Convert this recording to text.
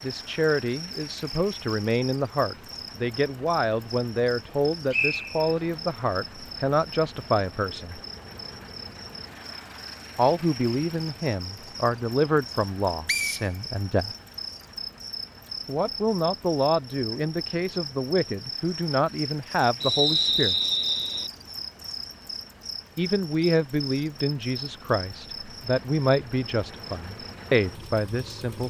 This charity is supposed to remain in the heart. They get wild when they are told that this quality of the heart cannot justify a person. All who believe in him are delivered from law, sin, and death. What will not the law do in the case of the wicked who do not even have the Holy Spirit? Even we have believed in Jesus Christ, that we might be justified, saved by this simple